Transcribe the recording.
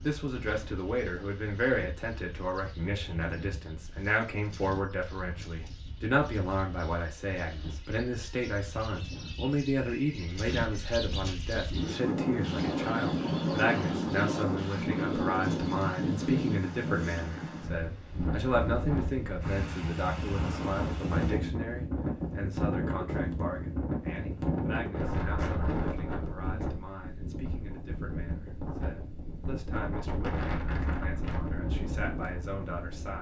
This was addressed to the waiter, who had been very attentive to our recognition at a distance, and now came forward deferentially. "Do not be alarmed by what I say, Agnes, but in this state I saw him, only the other evening, lay down his head upon his desk, and shed tears like a child." But Agnes, now suddenly lifting up her eyes to mine, and speaking in a different manner, said, "I shall have nothing to think of then," said the Doctor with a smile, "but my dictionary and this other contract bargain, Annie." But Agnes, now suddenly lifting up her eyes to mine, and speaking in a different manner, said, "This time Mr. Wickham turned to glance upon her as she sat by his own daughter's side.